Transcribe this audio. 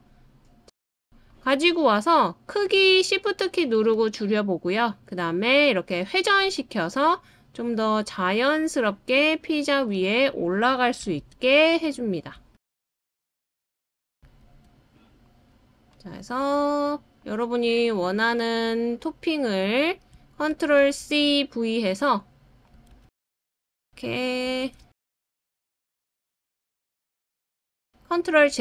가지고 와서 크기 Shift 키 누르고 줄여보고요. 그 다음에 이렇게 회전시켜서 좀 더 자연스럽게 피자 위에 올라갈 수 있게 해줍니다. 자, 그래서 여러분이 원하는 토핑을 Ctrl C, V 해서 이렇게 Ctrl Z